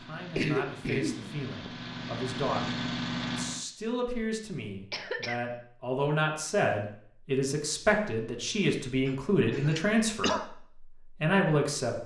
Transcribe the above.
Time has not effaced the feeling of his daughter. It still appears to me that, although not said, it is expected that she is to be included in the transfer, and I will accept